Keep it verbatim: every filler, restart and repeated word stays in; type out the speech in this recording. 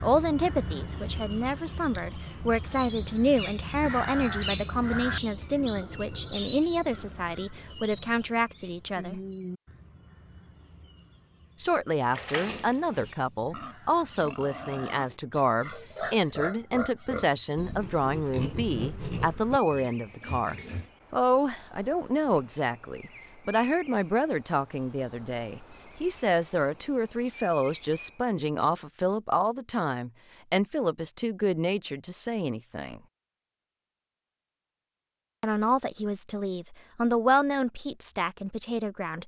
Old antipathies, which had never slumbered, were excited to new and terrible energy by the combination of stimulants which, in any other society, would have counteracted each other. Shortly after, another couple, also glistening as to garb, entered and took possession of drawing room B at the lower end of the car. "Oh, I don't know exactly, but I heard my brother talking the other day. He says there are two or three fellows just sponging off of Philip all the time, and Philip is too good-natured to say anything." On all that he was to leave, on the well-known peat stack and potato ground,